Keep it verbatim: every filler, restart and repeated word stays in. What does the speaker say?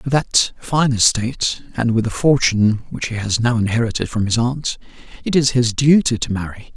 That fine estate, and with the fortune which he has now inherited from his aunt, it is his duty to marry,